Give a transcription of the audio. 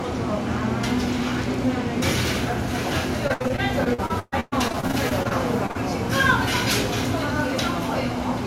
(no speech)